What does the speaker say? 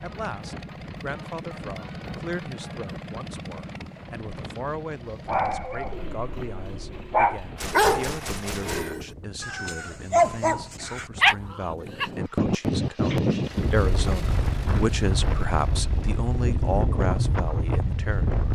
At last, Grandfather Frog cleared his throat once more, and with a faraway look in his great goggly eyes, began. The Altimeter Ranch is situated in the famous Sulphur Spring Valley in Cochise County, Arizona, which is perhaps the only all-grass valley in the territory.